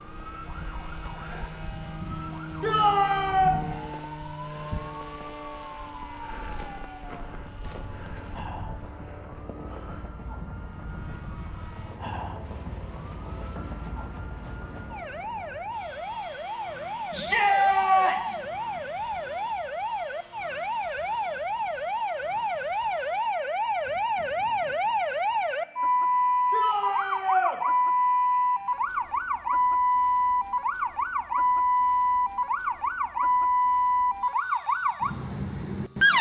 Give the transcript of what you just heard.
(no speech)